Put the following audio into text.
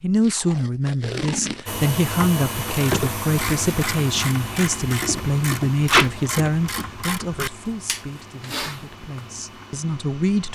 He no sooner remembered this than he hung up the cage with great precipitation, and hastily explaining the nature of his errand, went off at full speed to the intended place. There was not a weed